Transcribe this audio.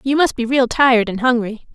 You must be real tired and hungry.